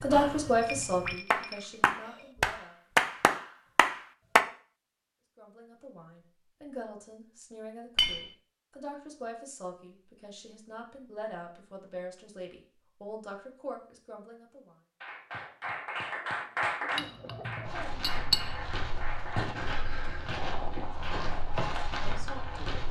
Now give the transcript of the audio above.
Gedanken square for soggy, because she was knocking blood up, grumbling at the wine, and Guttleton, sneering at the crew. The doctor's wife is sulky, because she has not been let out before the barrister's lady. Old Dr. Cork is grumbling at the wine.